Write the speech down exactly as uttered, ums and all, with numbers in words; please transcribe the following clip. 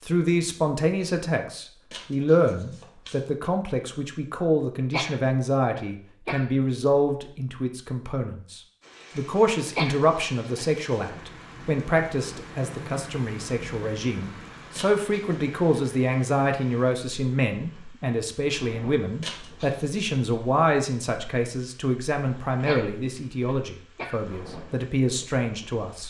Through these spontaneous attacks, we learn that the complex which we call the condition of anxiety can be resolved into its components. The cautious interruption of the sexual act, when practiced as the customary sexual regime, so frequently causes the anxiety neurosis in men, and especially in women, that physicians are wise in such cases to examine primarily this etiology, phobias, that appears strange to us.